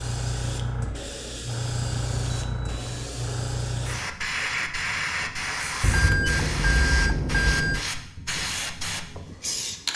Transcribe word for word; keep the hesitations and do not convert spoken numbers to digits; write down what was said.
(no speech)